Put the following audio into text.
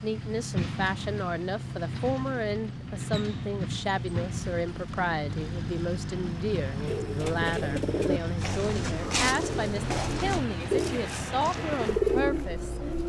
Neatness and fashion are enough for the former, and something of shabbiness or impropriety would be most endearing if the latter lay on his joining her. Asked by Mr. Tilney as if she had sought her on purpose.